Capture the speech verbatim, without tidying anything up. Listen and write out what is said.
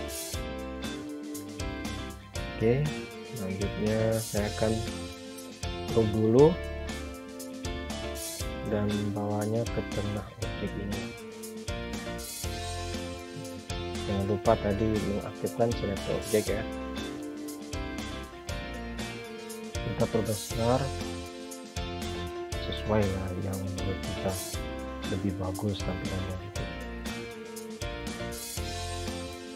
Oke, selanjutnya saya akan rub dulu dan bawanya ke tengah objek ini. Jangan lupa tadi mengaktifkan select objek ya. Kita perbesar sesuai lah yang menurut kita lebih bagus tampilannya.